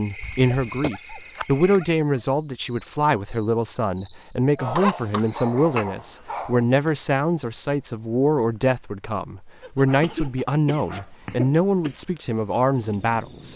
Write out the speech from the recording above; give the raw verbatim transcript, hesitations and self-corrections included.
In her grief, the widow dame resolved that she would fly with her little son, and make a home for him in some wilderness, where never sounds or sights of war or death would come, where nights would be unknown, and no one would speak to him of arms and battles.